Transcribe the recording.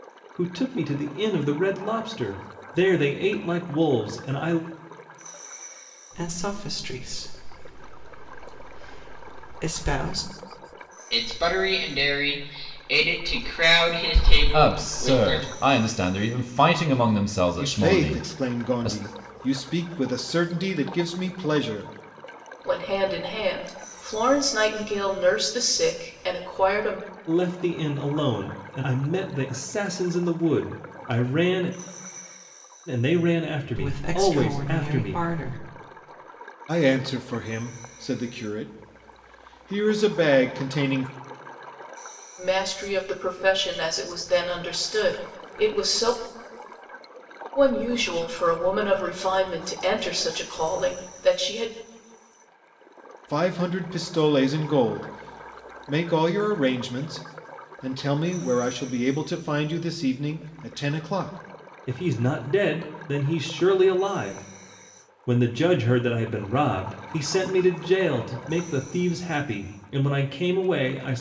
who took me to the Inn of the Red Lobster. There they ate like wolves, and sophistries espoused. It's buttery and dairy, aided to crowd his table. Absurd. I understand they're even fighting among themselves at Schmolny. Faith, exclaimed Gondy. You speak with a certainty that gives me pleasure. Went hand in hand. Florence Nightingale nursed the sick and acquired a... Left the inn alone, and I met the assassins in the wood. I ran, and they ran after me, with always after me. Ardor. I answer for him, said the curate. Here is a bag containing... mastery of the profession as it was then understood. It was so unusual for a woman of refinement to enter such a calling that she had... 500 pistoles in gold. Make all your arrangements, and tell me where I shall be able to find you this evening at 10 o'clock. If he's not dead, then he's surely alive. When the judge heard that I had been robbed, he sent me to jail to make the thieves happy, and when I came away, I